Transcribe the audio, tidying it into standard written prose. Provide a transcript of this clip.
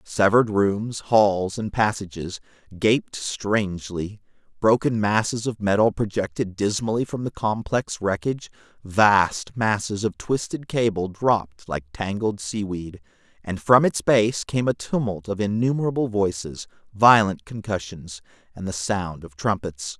Severed rooms, halls, and passages gaped strangely. Broken masses of metal projected dismally from the complex wreckage. Vast masses of twisted cable dropped like tangled seaweed, and from its base came a tumult of innumerable voices, violent concussions, and the sound of trumpets.